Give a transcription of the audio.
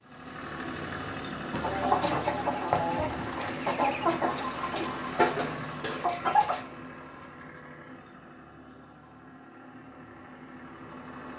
(no speech)